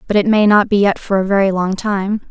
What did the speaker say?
but it may not be yet for a very long time.